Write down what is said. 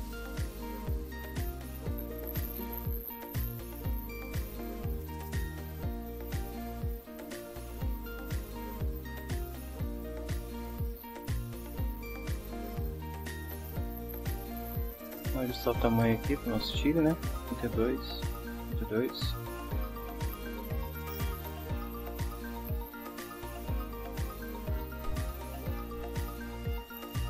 Vamos ajustar o tamanho aqui para o nosso tiro, né? 32, 32.